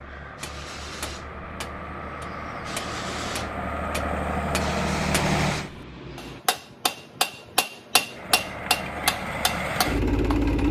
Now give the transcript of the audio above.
(no speech)